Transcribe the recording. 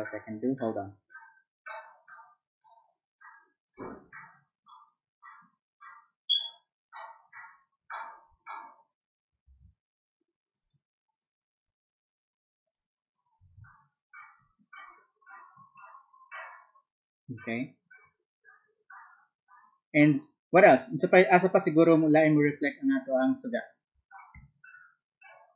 second, hold on. Okay. And what else? Asa pa siguro lain mo reflect ang ato ang suga.